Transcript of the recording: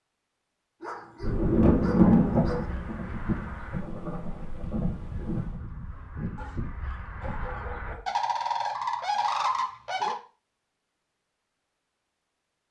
(no speech)